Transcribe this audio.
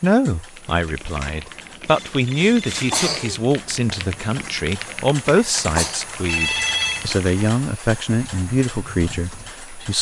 "No," I replied, "but we knew that he took his walks into the country on both sides of Tweed." So the young, affectionate, and beautiful creature, she